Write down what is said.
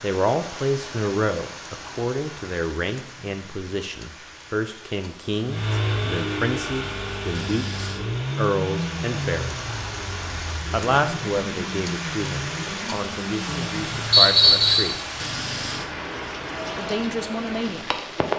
They were all placed in a row, according to their rank and position. First came kings, then princes, then dukes, earls, and barons. At last, however, they gave it to them, on condition he used to try it on a tree. A dangerous monomaniac.